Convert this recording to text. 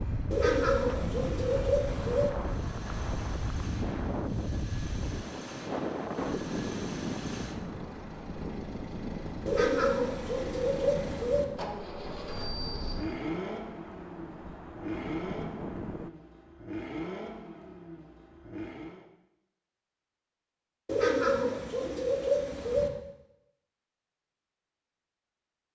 (no speech)